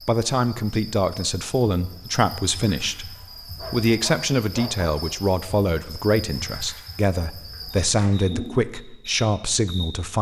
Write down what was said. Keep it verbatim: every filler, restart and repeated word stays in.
By the time complete darkness had fallen, the trap was finished, with the exception of a detail which Rod followed with great interest. Together, there sounded the quick, sharp signal to fire.